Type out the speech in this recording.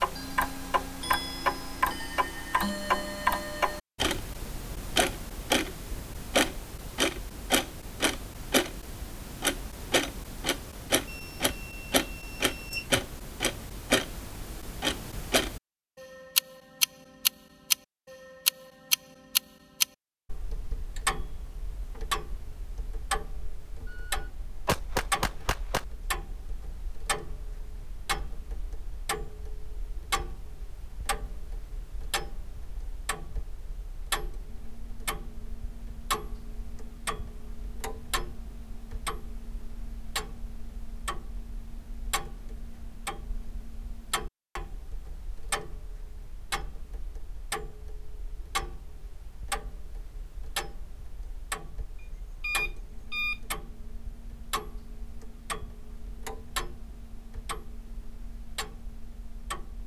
(no speech)